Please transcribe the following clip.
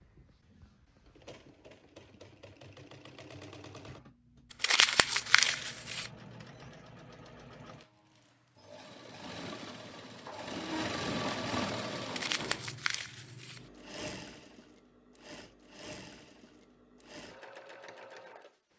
(no speech)